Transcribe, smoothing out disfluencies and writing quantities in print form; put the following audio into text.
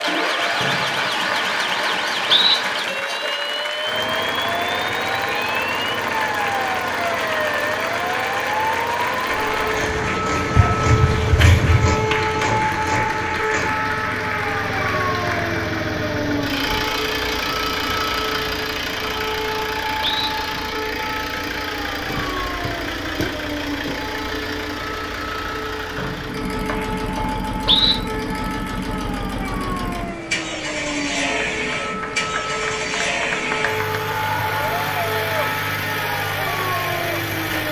(no speech)